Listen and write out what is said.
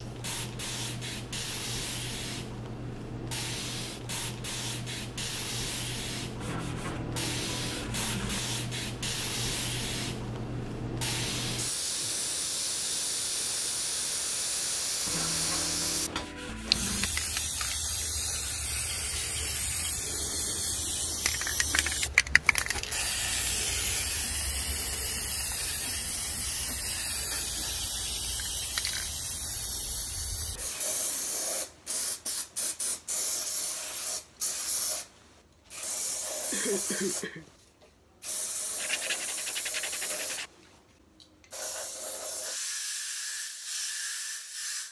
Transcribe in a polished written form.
(no speech)